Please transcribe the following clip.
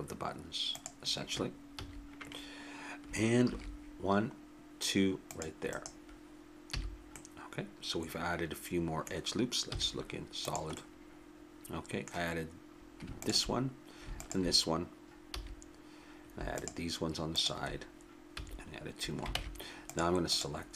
of the buttons, essentially. And 1, 2 right there. Okay, so we've added a few more edge loops. Let's look in solid. Okay, I added this one and this one. I added these ones on the side and I added 2 more. Now I'm going to select